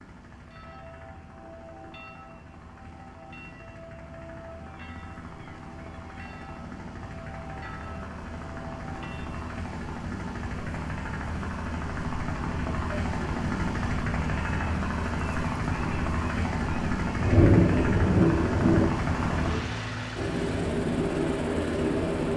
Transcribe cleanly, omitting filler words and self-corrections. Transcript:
(no speech)